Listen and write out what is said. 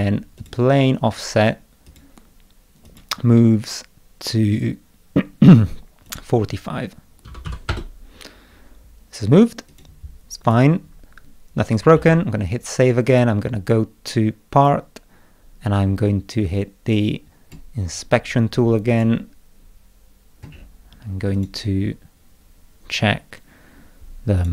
and the plane offset moves to 45. This is moved. It's fine. Nothing's broken. I'm going to hit save again. I'm going to go to part and I'm going to hit the inspection tool again. I'm going to check the